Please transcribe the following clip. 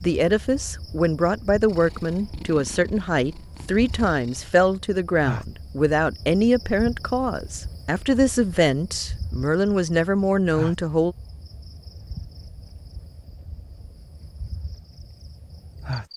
The edifice, when brought by the workmen to a certain height, 3 times fell to the ground without any apparent cause. After this event, Merlin was never more known to hold